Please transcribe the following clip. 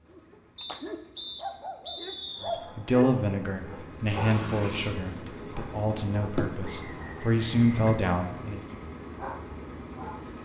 A gill of vinegar and a handful of sugar, but all to no purpose, for he soon fell down, and